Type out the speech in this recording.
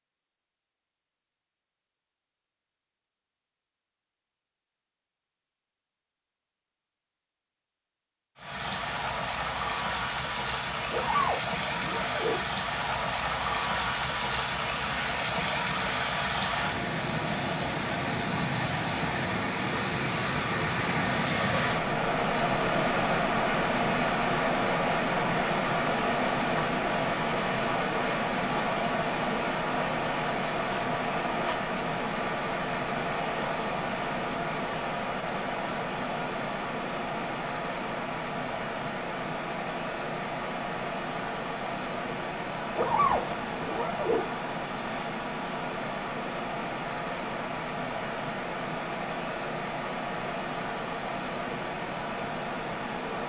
(no speech)